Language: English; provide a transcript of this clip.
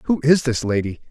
Who is this lady?